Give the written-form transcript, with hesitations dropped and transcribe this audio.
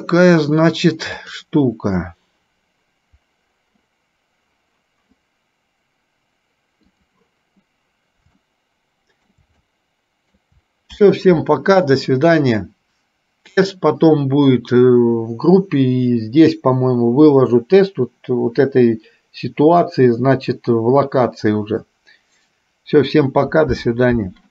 Такая, значит, штука. Все, всем пока, до свидания. Тест потом будет в группе, и здесь, по-моему, выложу тест вот этой ситуации, значит, в локации уже. Все, всем пока, до свидания.